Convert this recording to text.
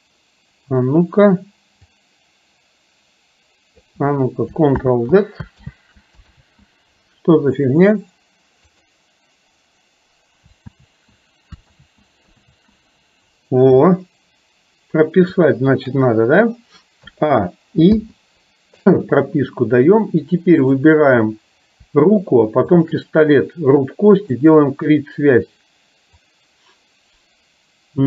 А ну-ка, Ctrl-Z. Что за фигня? О, прописать, значит, надо, да? И прописку даем. И теперь выбираем руку, а потом пистолет. Руб кости, делаем крит связь.